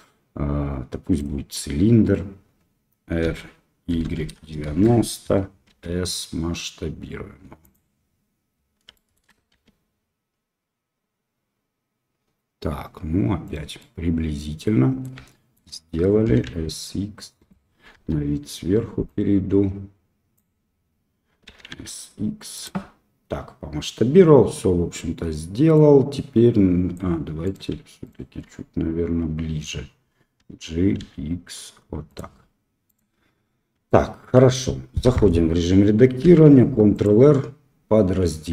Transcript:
Это пусть будет цилиндр RY90 S масштабируемого. Так, ну опять приблизительно сделали SX. На вид сверху перейду. SX. Так, помасштабировал, все, в общем-то, сделал. Теперь, давайте все-таки чуть, наверное, ближе. GX, вот так. Так, хорошо. Заходим в режим редактирования, Ctrl-R, подраздел.